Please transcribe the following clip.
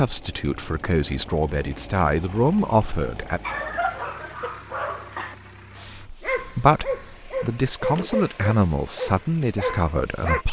substitute for a cosy straw-bedded sty, the room offered But the disconsolate animal suddenly discovered an